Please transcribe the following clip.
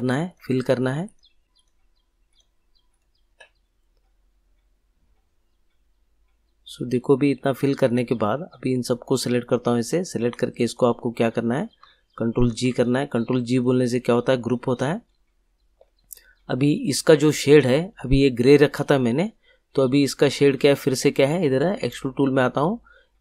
Fill करना है। सो देखो भी इतना फिल करने के बाद अभी इन सबको सिलेक्ट करता हूँ। इसे सिलेक्ट करके इसको आपको क्या करना है, कंट्रोल जी करना है। कंट्रोल जी बोलने से क्या होता है, ग्रुप होता है। अभी इसका जो शेड है, अभी ये ग्रे रखा था मैंने, तो अभी इसका शेड क्या है, फिर से क्या है, इधर है एक्सट्रूड टूल में आता हूँ,